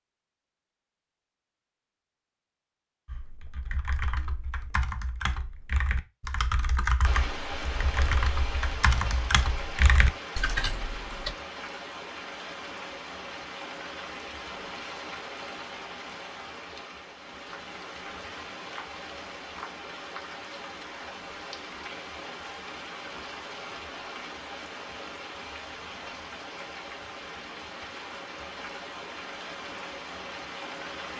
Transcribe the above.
(no speech)